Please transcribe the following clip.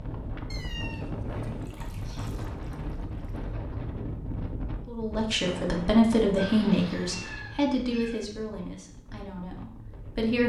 A little lecture for the benefit of the haymakers had to do with his earliness, I don't know. But here